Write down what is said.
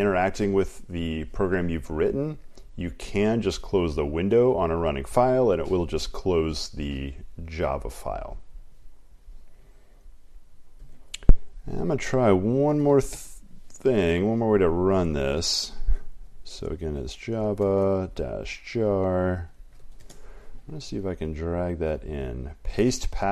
interacting with the program you've written, you can just close the window on a running file and it will just close the Java file. And I'm going to try one more one more way to run this. So again, it's java-jar. I'm going to see if I can drag that in. Paste